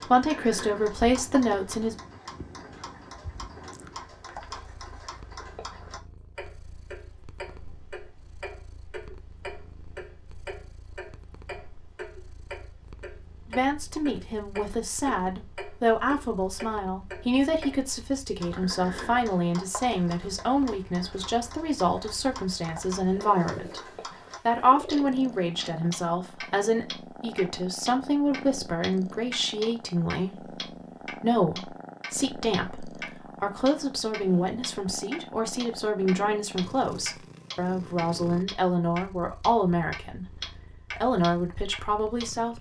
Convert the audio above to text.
Monte Cristo replaced the notes in his... advanced to meet him with a sad, though affable smile. He knew that he could sophisticate himself finally into saying that his own weakness was just the result of circumstances and environment. That often when he raged at himself, as an egotist, something would whisper ingratiatingly, "No, seat damp. Are clothes absorbing wetness from seat, or seat absorbing dryness from clothes?" Rosalind, Eleanor were all American. Eleanor would pitch probably south